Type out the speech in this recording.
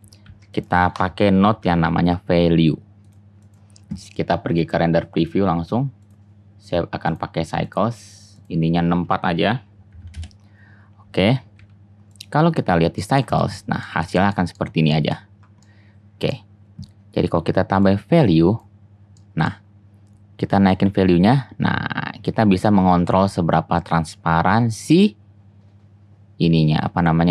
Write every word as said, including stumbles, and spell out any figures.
Kita pakai node yang namanya value. Kita pergi ke render preview langsung. Saya akan pakai cycles. Ininya enam puluh empat aja. Oke. Kalau kita lihat di cycles, nah hasilnya akan seperti ini aja. Oke. Jadi kalau kita tambah value, nah kita naikin value-nya, nah kita bisa mengontrol seberapa transparansi ininya, apa namanya,